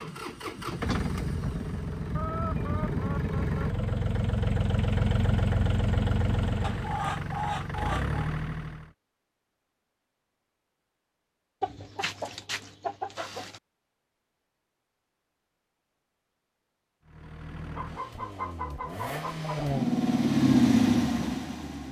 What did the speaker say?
(no speech)